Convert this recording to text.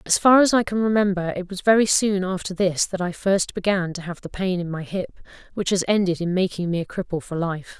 As far as I can remember, it was very soon after this that I first began to have the pain in my hip, which has ended in making me a cripple for life.